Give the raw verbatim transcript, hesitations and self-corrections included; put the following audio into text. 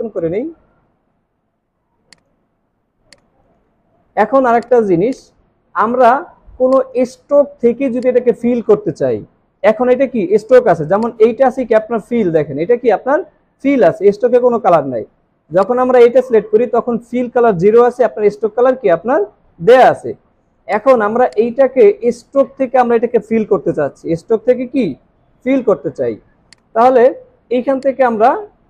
করে নেই। এখন আরেকটা জিনিস, আমরা কোনো স্ট্রোক থেকে যদি এটাকে ফিল করতে চাই, এখন এটা কি স্ট্রোক আছে, যেমন এইটা আছে কি আপনার ফিল, দেখেন এটা কি আপনার ফিল আছে, স্ট্রোকে কোনো কালার নাই। যখন আমরা এটা সিলেক্ট করি তখন ফিল কালার জিরো আছে, আপনার স্ট্রোক কালার কি আপনার দেয়া আছে। এখন আমরা এইটাকে স্ট্রোক থেকে আমরা এটাকে ফিল করতে চাচ্ছি, স্ট্রোক থেকে কি ফিল করতে চাই, তাহলে এইখান থেকে আমরা